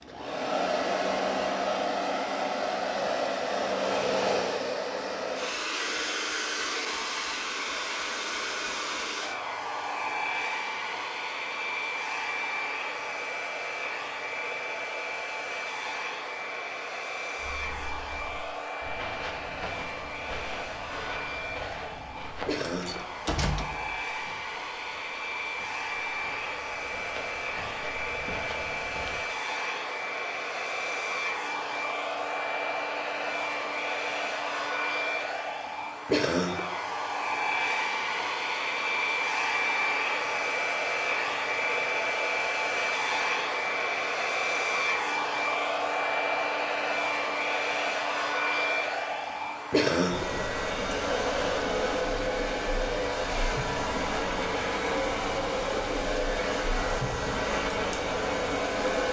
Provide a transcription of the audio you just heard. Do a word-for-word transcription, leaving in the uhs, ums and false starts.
(no speech)